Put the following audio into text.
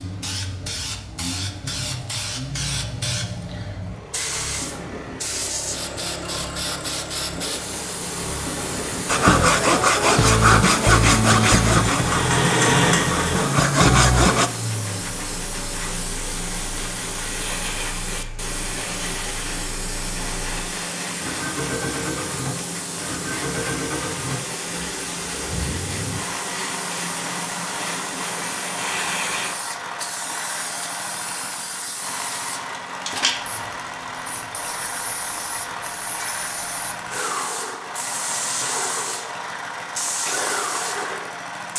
(no speech)